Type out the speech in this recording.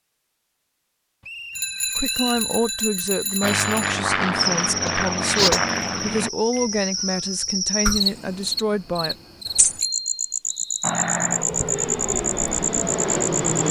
Quicklime ought to exert the most noxious influence upon the soil, because all organic matters contained in it are destroyed by it.